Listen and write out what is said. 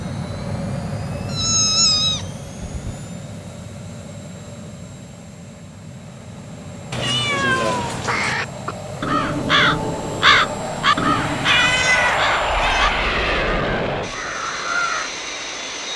(no speech)